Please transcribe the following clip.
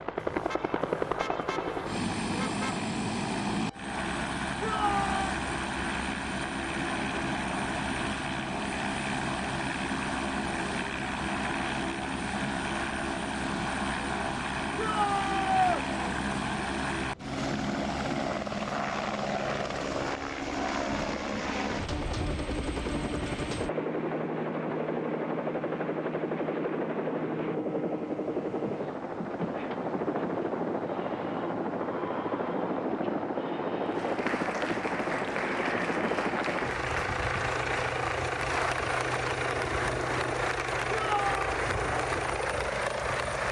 (no speech)